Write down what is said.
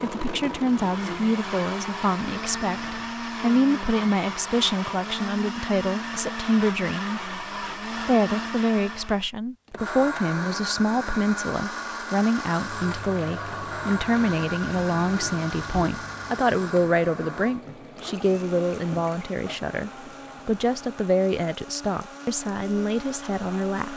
If the picture turns out as beautiful as I fondly expect, I mean to put it in my exhibition collection under the title "A September Dream." There, that's the very expression. Before him was a small peninsula running out into the lake and terminating in a long sandy point. I thought it would go right over the brink. She gave a little involuntary shudder, but just at the very edge it stopped. He sighed and laid his head on her lap.